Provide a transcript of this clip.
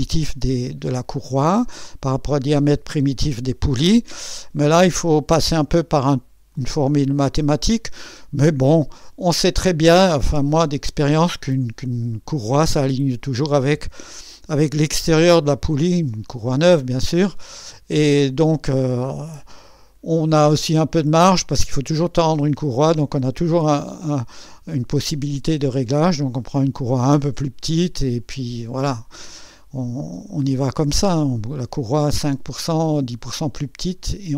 de la courroie par rapport au diamètre primitif des poulies. Mais là, il faut passer un peu par une formule mathématique. Mais bon, on sait très bien, enfin moi d'expérience, qu'une courroie s'aligne toujours avec l'extérieur de la poulie, une courroie neuve bien sûr. Et donc, on a aussi un peu de marge parce qu'il faut toujours tendre une courroie, donc on a toujours une possibilité de réglage. Donc on prend une courroie un peu plus petite et puis voilà. On y va comme ça, la courroie 5%, 10% plus petite et